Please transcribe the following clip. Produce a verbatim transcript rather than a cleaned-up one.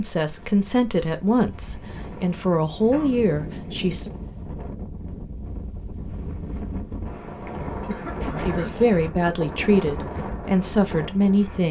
princess consented at once, and for a whole year she He was very badly treated and suffered many things.